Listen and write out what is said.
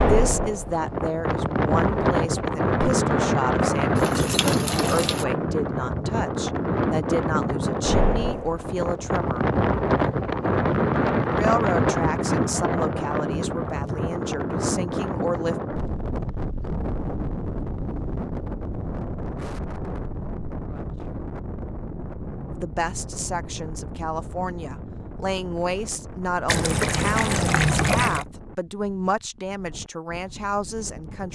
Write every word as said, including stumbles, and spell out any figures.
This is that there is one place within a pistol shot of San Francisco that the earthquake did not touch, that did not lose a chimney or feel a tremor. Railroad tracks in some localities were badly injured, sinking or lifting. The best sections of California, laying waste not only the town and its path, but doing much damage to ranch houses and country